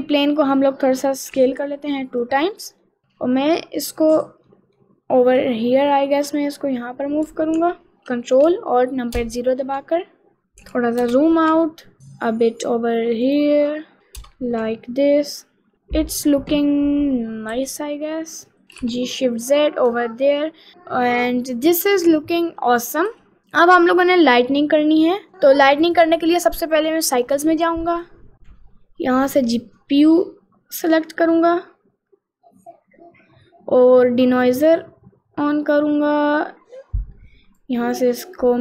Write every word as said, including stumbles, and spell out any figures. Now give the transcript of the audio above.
Plane को हम लोग थोड़ा सा स्केल कर लेते हैं टू टाइम्स, और मैं इसको ओवर हियर आई गेस मैं इसको यहाँ पर मूव करूँगा कंट्रोल और नंबर ज़ीरो दबाकर। थोड़ा सा zoom out a bit over here like this, it's looking nice I guess. Ji shift Z over there and this is looking awesome. अब हम लोगों ने लाइटनिंग करनी है, तो लाइटनिंग करने के लिए सबसे पहले मैं साइकिल्स में जाऊंगा, यहाँ से जीपीयू सेलेक्ट करूंगा और डिनॉइजर ऑन करूंगा, यहाँ से इसको